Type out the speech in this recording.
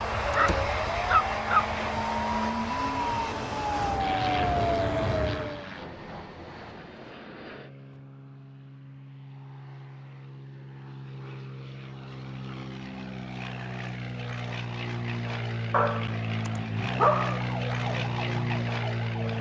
(no speech)